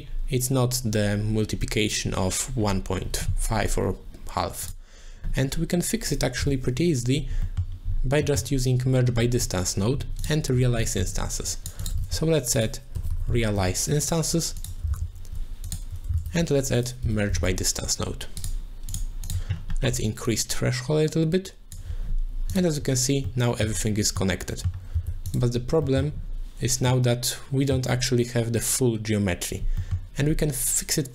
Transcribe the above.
it's not the multiplication of 1.5 or half. And we can fix it actually pretty easily by just using merge by distance node and realize instances. So let's add realize instances and let's add merge by distance node. Let's increase threshold a little bit, and as you can see, now everything is connected. But the problem is now that we don't actually have the full geometry, and we can fix it